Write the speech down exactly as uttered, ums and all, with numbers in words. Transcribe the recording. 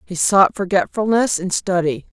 He sought forgetfulness in study.